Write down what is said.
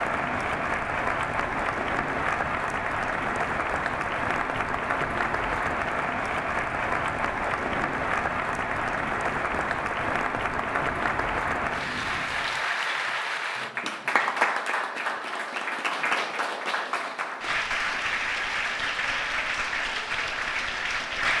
(no speech)